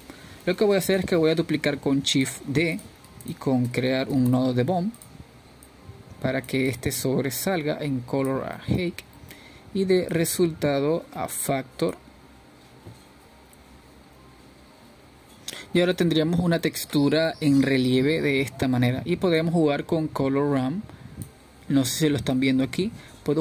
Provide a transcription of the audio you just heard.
Lo que voy a hacer es que voy a duplicar con Shift D y con crear un nodo de BOM para que este sobresalga en Color a Hake y de resultado a Factor. Y ahora tendríamos una textura en relieve de esta manera y podemos jugar con Color Ramp. No sé si lo están viendo aquí.